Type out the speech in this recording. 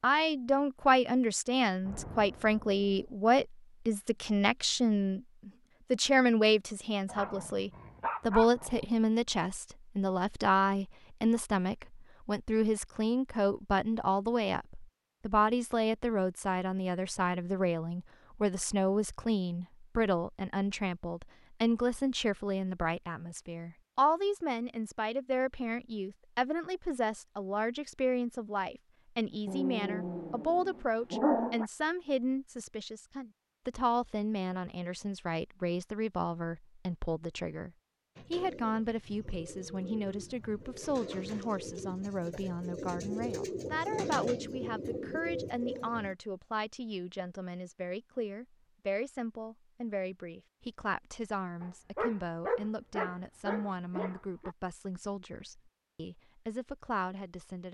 I don't quite understand, quite frankly, what is the connection? The chairman waved his hands helplessly. The bullets hit him in the chest, in the left eye, in the stomach, went through his clean coat buttoned all the way up. The bodies lay at the roadside on the other side of the railing, where the snow was clean, brittle, and untrampled, and glistened cheerfully in the bright atmosphere. All these men, in spite of their apparent youth, evidently possessed a large experience of life, an easy manner, a bold approach, and some hidden, suspicious cunning. The tall, thin man on Anderson's right raised the revolver and pulled the trigger. He had gone but a few paces when he noticed a group of soldiers and horses on the road beyond the garden rail. The matter about which we have the courage and the honor to apply to you, gentlemen, is very clear, very simple, and very brief. He clapped his arms akimbo and looked down at some one among the group of bustling soldiers, as if a cloud had descended